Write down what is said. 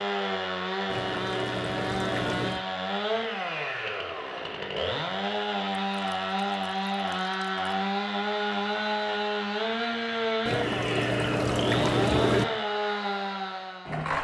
(no speech)